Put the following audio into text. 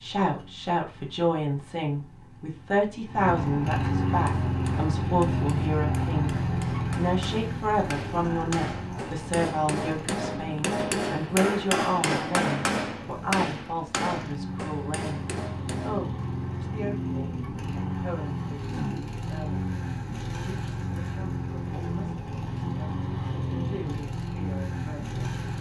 Shout, shout for joy and sing. With 30,000 at his back comes forthful hero king. Now shake forever from your neck the servile yoke of Spain, and raise your arm again, for I, false Alva's cruel reign. Oh, tearful and current.